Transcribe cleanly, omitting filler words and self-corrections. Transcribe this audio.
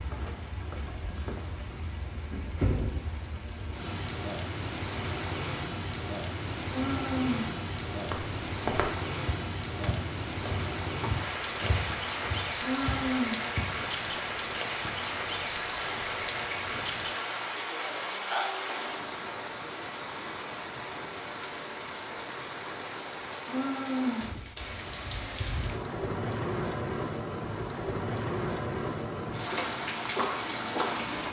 (no speech)